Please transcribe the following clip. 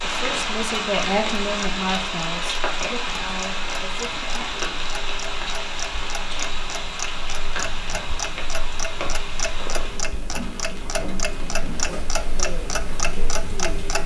First visit the afternoon of marshmallows.